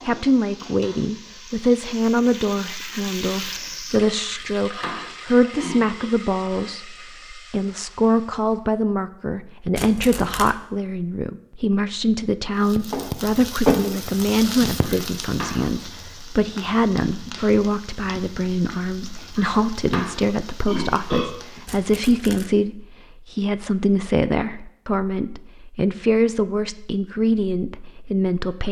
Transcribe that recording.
Captain Lake, waiting, with his hand on the door handle for the stroke, heard the smack of the balls and the score called by the marker and entered the hot, glaring room. He marched into the town rather quickly, like a man who had business on his hands, but he had none, for he walked by the Brennan Arms and halted and stared at the post office, as if he fancied he had something to say there. Torment and fear is the worst ingredient in mental pain.